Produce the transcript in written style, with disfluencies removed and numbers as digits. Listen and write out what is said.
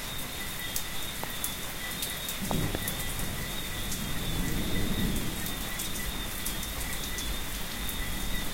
(no speech)